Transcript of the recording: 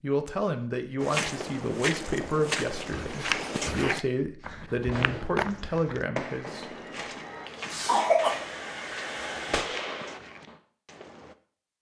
You will tell him that you want to see the waste paper of yesterday. You will say that an important telegram has...